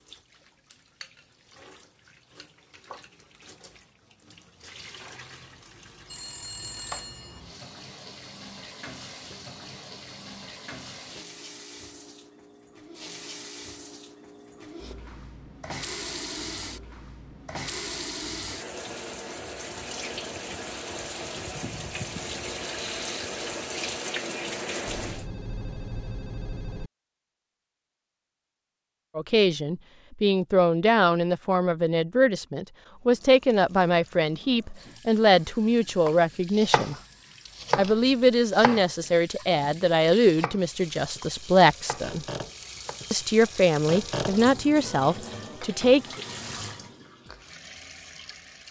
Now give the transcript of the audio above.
Occasion, being thrown down in the form of an advertisement, was taken up by my friend Heap and led to mutual recognition. I believe it is unnecessary to add that I allude to Mr. Justice Blackstone. It is to your family, if not to yourself, to take